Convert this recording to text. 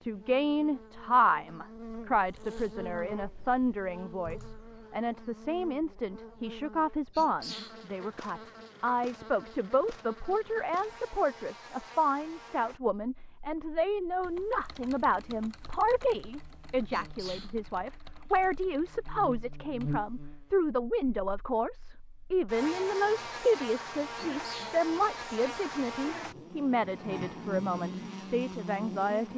"To gain time," cried the prisoner in a thundering voice, and at the same instant he shook off his bonds. They were cut. "I spoke to both the porter and the portress, a fine, stout woman, and they know nothing about him." "Harvey!" ejaculated his wife. "Where do you suppose it came from? Through the window, of course. Even in the most hideous of beasts there might be a dignity." He meditated for a moment. State of anxiety